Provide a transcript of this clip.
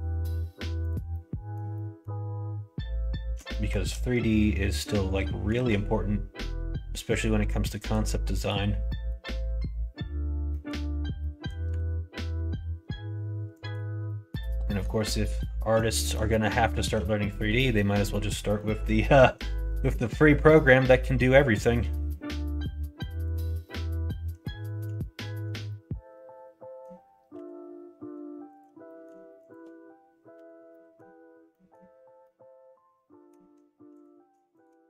because 3D is still like really important, especially when it comes to concept design. And of course, if artists are going to have to start learning 3D, they might as well just start with the free program that can do everything.